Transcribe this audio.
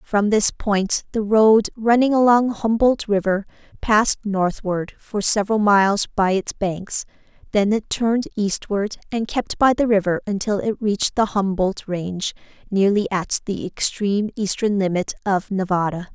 From this point, the road running along Humboldt River passed northward for several miles by its banks. Then it turned eastward and kept by the river until it reached the Humboldt Range, nearly at the extreme eastern limit of Nevada.